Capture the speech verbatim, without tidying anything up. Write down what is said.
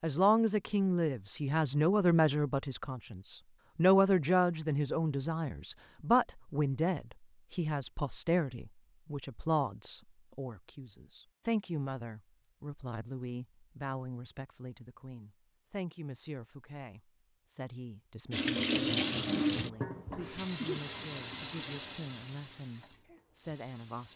As long as a king lives, he has no other measure but his conscience, no other judge than his own desires. But when dead, he has posterity, which applauds or accuses." "Thank you, mother," replied Louis, bowing respectfully to the queen. "Thank you, Monsieur Fouquet," said he, dismissing him. "It becomes you, monsieur, to give your king a lesson," said Anne of Austria.